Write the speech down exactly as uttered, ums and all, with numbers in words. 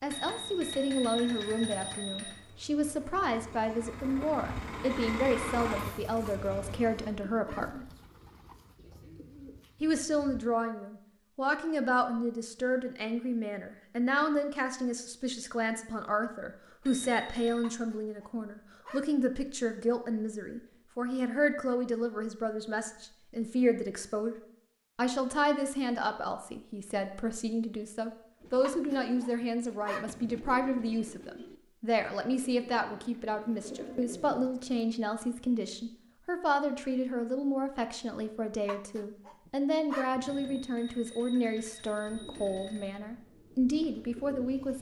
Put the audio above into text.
As Elsie was sitting alone in her room that afternoon, she was surprised by a visit from Laura, it being very seldom that the elder girls cared to enter her apartment. He was still in the drawing room, walking about in a disturbed and angry manner, and now and then casting a suspicious glance upon Arthur, who sat pale and trembling in a corner, looking the picture of guilt and misery, for he had heard Chloe deliver his brother's message, and feared that exposure. "I shall tie this hand up, Elsie," he said, proceeding to do so. "Those who do not use their hands aright must be deprived of the use of them. There, let me see if that will keep it out of mischief." There was but little change in Elsie's condition. Her father treated her a little more affectionately for a day or two, and then gradually returned to his ordinary stern, cold manner. Indeed, before the week was